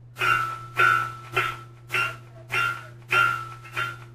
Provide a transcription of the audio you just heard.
(no speech)